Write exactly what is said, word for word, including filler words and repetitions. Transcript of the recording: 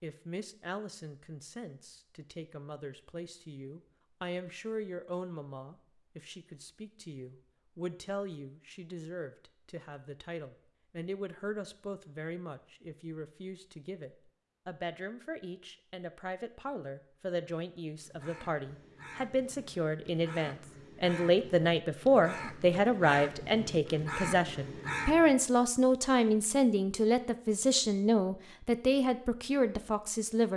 If Miss Allison consents to take a mother's place to you, I am sure your own mamma, if she could speak to you, would tell you she deserved to have the title, and it would hurt us both very much if you refused to give it. A bedroom for each and a private parlor for the joint use of the party had been secured in advance, and late the night before, they had arrived and taken possession. Parents lost no time in sending to let the physician know that they had procured the fox's liver.